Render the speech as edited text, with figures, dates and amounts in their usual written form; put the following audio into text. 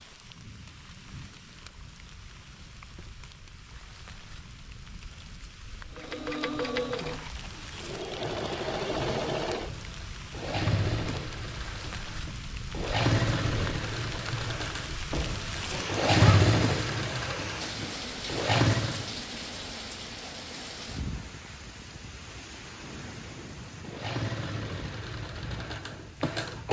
(no speech)